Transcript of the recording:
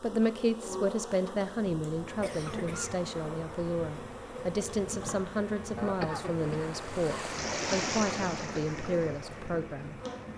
But the McKeiths were to spend their honeymoon in travelling to a station on the Upper Eure, a distance of some hundreds of miles from the nearest port, and quite out of the imperialist programme.